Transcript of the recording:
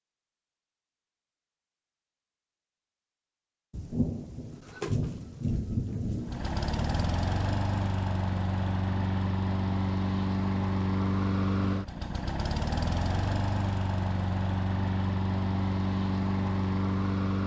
(no speech)